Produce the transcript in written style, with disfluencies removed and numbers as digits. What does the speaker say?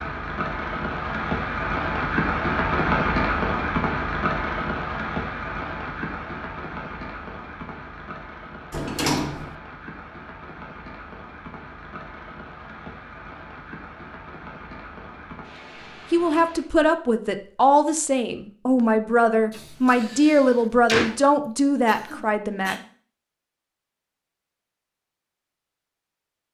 He will have to put up with it all the same. Oh, my brother, my dear little brother, don't do that, cried the Mat.